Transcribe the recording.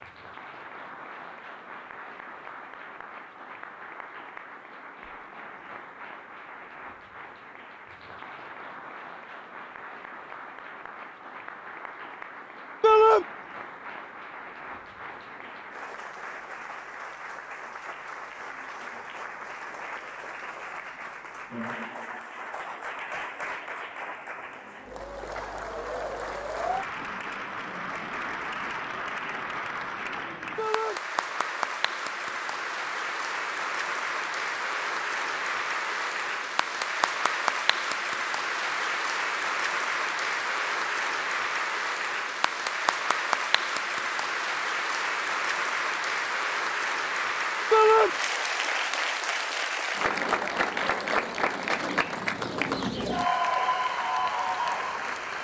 (no speech)